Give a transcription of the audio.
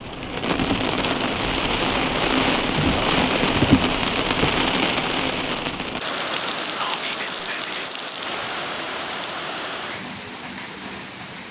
(no speech)